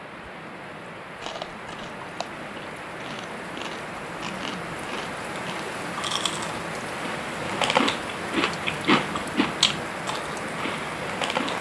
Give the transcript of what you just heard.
(no speech)